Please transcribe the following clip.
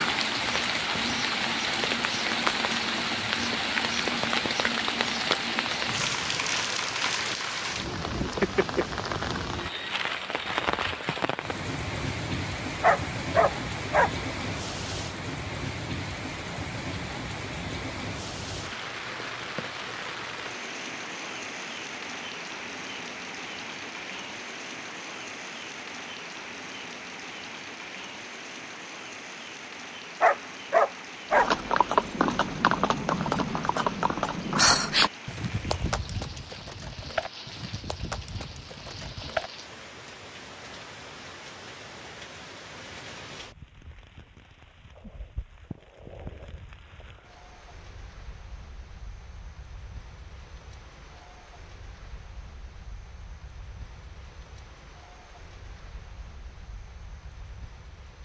(no speech)